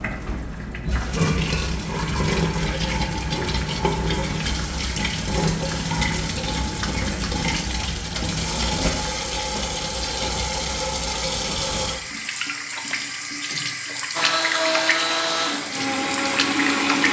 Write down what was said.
(no speech)